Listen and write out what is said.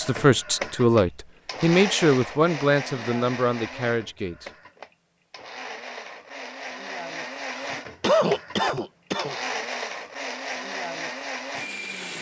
the first to alight. He made sure with one glance of the number on the carriage gate.